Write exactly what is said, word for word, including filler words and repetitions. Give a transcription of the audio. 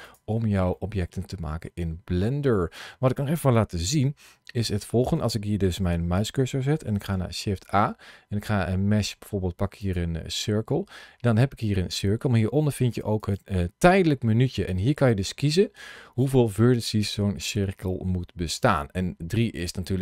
om jouw objecten te maken in Blender. Wat ik nog even wil laten zien is het volgende. Als ik hier dus mijn muiscursor zet en ik ga naar Shift A en ik ga een mesh bijvoorbeeld pakken hier een uh, circle. Dan heb ik hier een circle, maar hieronder vind je ook een uh, tijdelijk menuutje. En hier kan je dus kiezen hoeveel vertices zo'n cirkel moet bestaan. En drie is natuurlijk